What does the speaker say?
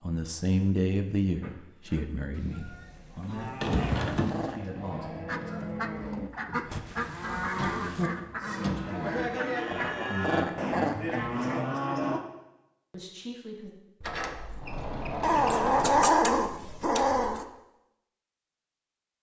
On the same day of the year she had married me. On that day she had lost me. Was chiefly